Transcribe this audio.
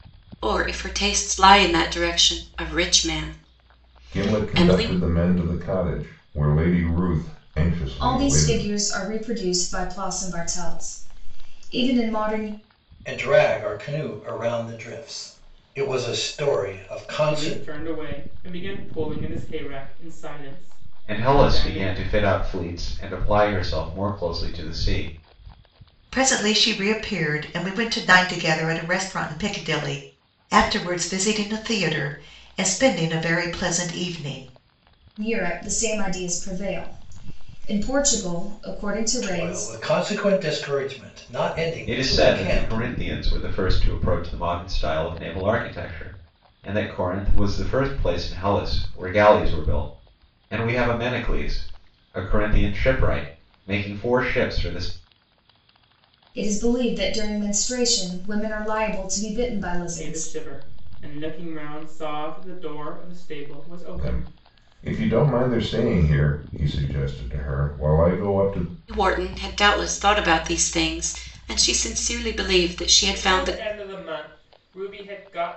or if her tastes lie in that direction, a rich man. Gimlet conducted the men to the cottage, where Lady Ruth anxiously All these figures are reproduced by Ploss and Bartels. Even in modern... And drag our canoe around the drifts. It was a story of constant... He turned away and began pulling at his hayrack in silence. And Hellas began to fit out fleets and apply herself more closely to the sea. Presently she reappeared, and we went to dine together at a restaurant in Piccadilly, afterwards visiting a theatre and spending a very pleasant evening. In Europe, the same ideas prevail. In Portugal, according to Reis, with consequent discouragement, not ending. It is said that the Corinthians were the first to approach the modern style of naval architecture, and that Corinth was the first place in Hellas where galleys were built. And we have a Menecles, a Corinthian shipwright, making 4 ships for this. It is believed that during menstruation, women are liable to be bitten by lizards. Shiver, and looking round saw that the door of the stable was open. If you don't mind their staying here, he suggested to her, while I go up to... Wharton had doubtless thought about these things, and she sincerely believed that she had found the end of the month. Ruby had got